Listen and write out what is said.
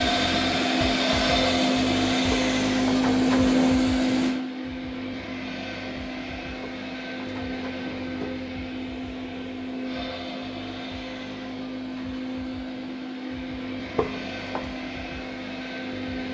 (no speech)